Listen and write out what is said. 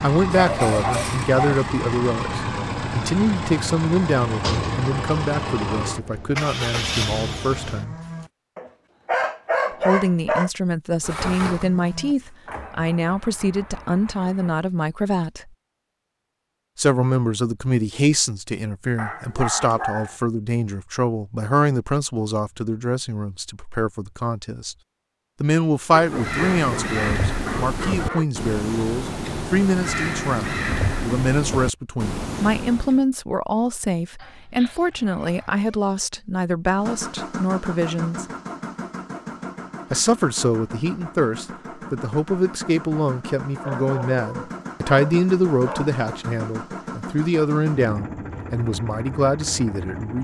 I went back, however, and gathered up the other relics. I continued to take some of them down with me, and then come back for the rest if I could not manage them all the first time. Holding the instrument thus obtained within my teeth, I now proceeded to untie the knot of my cravat. Several members of the committee hastened to interfere and put a stop to all further danger of trouble by hurrying the principals off to their dressing rooms to prepare for the contest. The men will fight with 3-ounce gloves, Marquis of Queensberry rules, 3 minutes to each round, with a minute's rest between them. My implements were all safe, and fortunately I had lost neither ballast nor provisions. I suffered so with the heat and thirst that the hope of escape alone kept me from going mad. I tied the end of the rope to the hatch handle and threw the other end down, and was mighty glad to see that it reached